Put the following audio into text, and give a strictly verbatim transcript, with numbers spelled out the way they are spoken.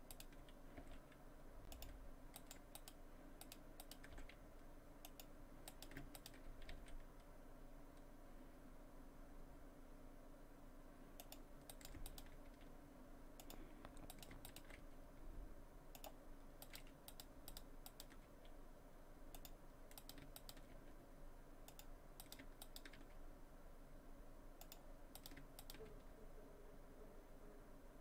(no speech)